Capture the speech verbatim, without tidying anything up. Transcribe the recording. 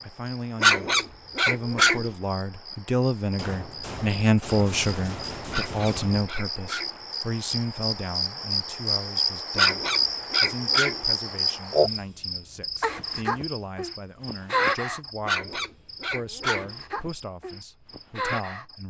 I finally unlocked, gave him a quart of lard, a gill of vinegar, and a handful of sugar, but all to no purpose, for he soon fell down, and in two hours was dead. It was in good preservation in nineteen oh six, being utilized by the owner, Joseph Wilde, for a store, post office, hotel, and